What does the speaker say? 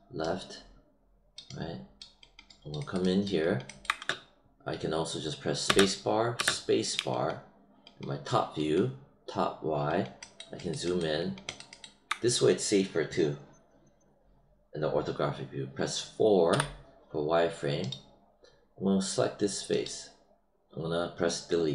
left, right? And we'll come in here. I can also just press spacebar, in my top view, top Y. I can zoom in. This way it's safer too. In the orthographic view, press 4 for wireframe. I'm going to select this face. I'm going to press delete.